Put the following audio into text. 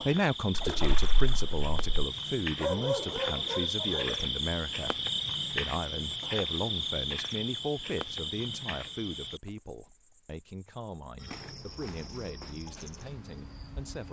They now constitute a principal article of food in most of the countries of Europe and America. In Ireland, they have long furnished nearly 4/5 of the entire food of the people, making carmine, the brilliant red used in painting, and several